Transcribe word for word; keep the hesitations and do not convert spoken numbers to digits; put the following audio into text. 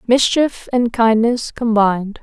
Mischief and kindness combined.